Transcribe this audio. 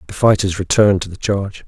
The fighters returned to the charge.